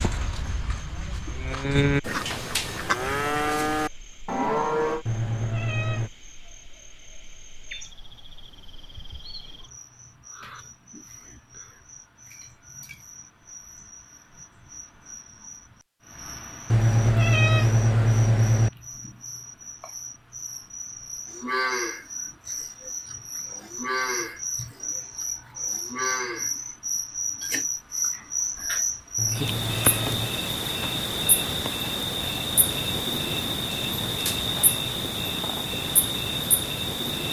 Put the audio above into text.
(no speech)